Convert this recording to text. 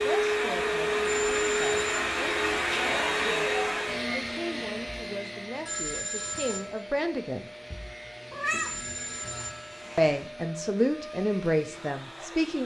The King of Brandigan. And salute and embrace them, speaking